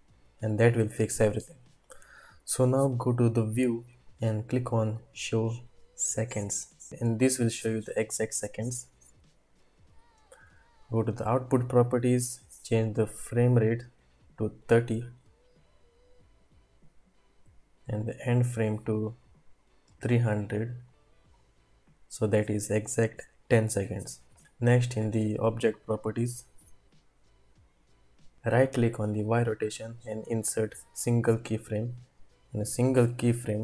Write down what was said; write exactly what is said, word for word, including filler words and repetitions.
and that will fix everything. So now go to the view and click on show seconds, and this will show you the exact seconds. Go to the output properties, change the frame rate to thirty and the end frame to three hundred, so that is exact ten seconds. Next, in the object properties, right click on the Y rotation and insert single keyframe. In a single keyframe,